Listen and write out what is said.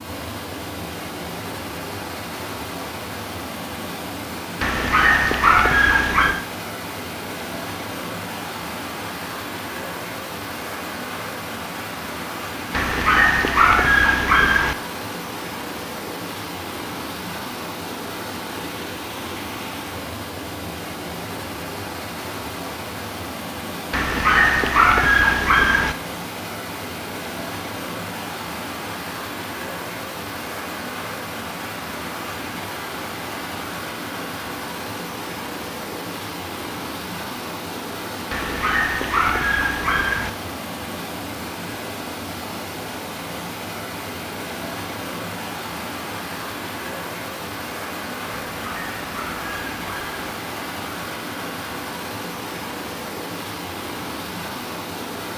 (no speech)